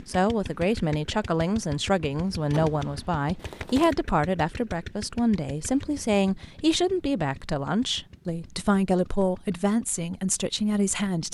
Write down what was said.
So, with a great many chucklings and shruggings when no one was by, he had departed after breakfast one day, simply saying he shouldn't be back to lunch. To find Galipaud advancing and stretching out his hand